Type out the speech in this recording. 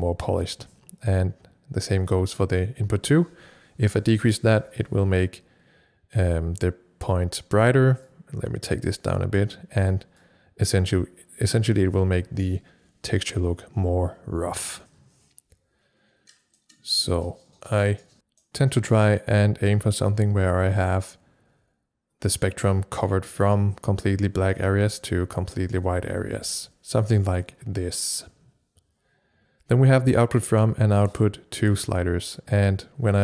more polished. And the same goes for the input 2. If I decrease that, it will make the point brighter. Let me take this down a bit, and essentially it will make the texture look more rough. So I tend to try and aim for something where I have the spectrum covered from completely black areas to completely white areas. Something like this. Then we have the output from and output to sliders, and when I